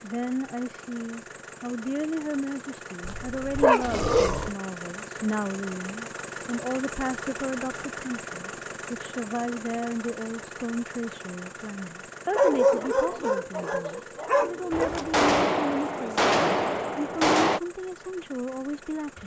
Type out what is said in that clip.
Then I see how dearly Her Majesty had already loved those marvels now ruined, and all the past of her adopted country, which survived there in the old stone tracery of Flanders. Doesn't make it be possible for both, but it'll never be enough for me, I'm afraid. And for me, something essential will always be lacking.